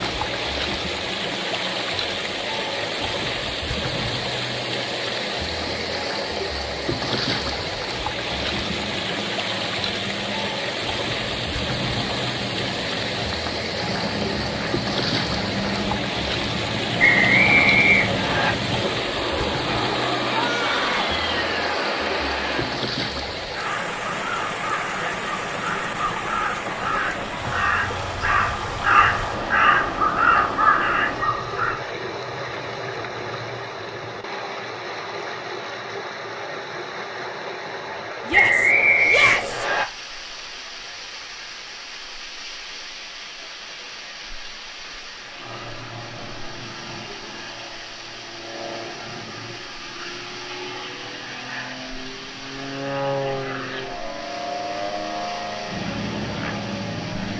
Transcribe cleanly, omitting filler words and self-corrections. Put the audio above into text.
(no speech)